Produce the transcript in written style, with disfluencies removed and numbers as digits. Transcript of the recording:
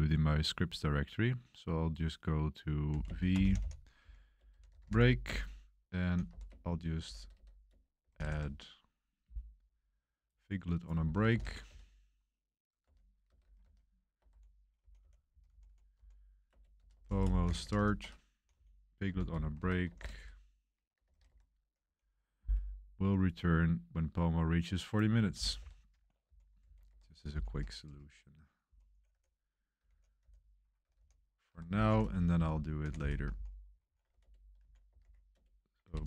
within my scripts directory. So I'll just go to v break, and I'll just add Figlet on a break. Pomo start, Figlet on a break will return when Pomo reaches 40 minutes. This is a quick solution for now, and then I'll do it later. So